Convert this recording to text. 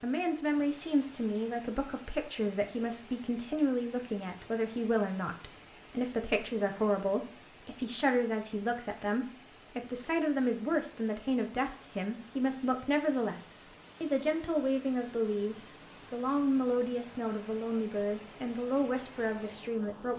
A man's memory seems to me like a book of pictures that he must be continually looking at, whether he will or not. And if the pictures are horrible, if he shudders as he looks at them, if the sight of them is worse than the pain of death to him, he must look nevertheless. The gentle waving of the leaves, the long melodious note of the lonely bird, and the low whisper of the streamlet broke